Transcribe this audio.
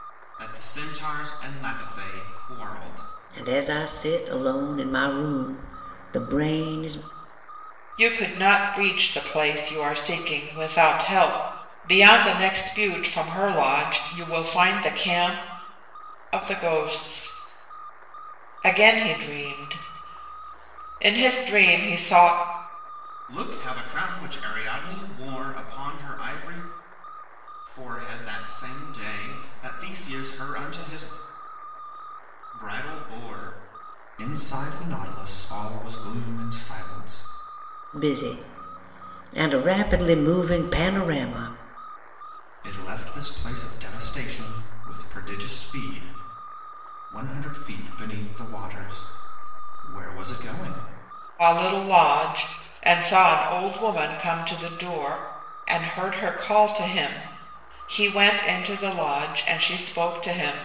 that the centaurs and Lapithai quarreled. And as I sit alone in my room, the brain is... You could not reach the place you are seeking without help. Beyond the next butte from her lodge, you will find the camp of the ghosts. Again he dreamed. In his dream he saw... Look how the crown which Ariadne wore upon her ivory forehead that same day that Theseus her unto his bridal bore. Inside the Nautilus all was gloom and silence. Busy, and a rapidly moving panorama. It left this place of devastation with prodigious speed, 100 feet beneath the waters. Where was it going? A little lodge, and saw an old woman come to the door, and heard her call to him. He went into the lodge, and she spoke to him.